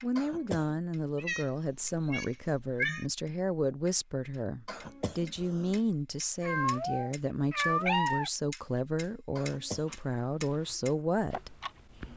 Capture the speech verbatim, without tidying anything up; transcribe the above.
When they were gone, and the little girl had somewhat recovered, Mister Harewood whispered her, "Did you mean to say, my dear, that my children were so clever, or so proud, or so what?"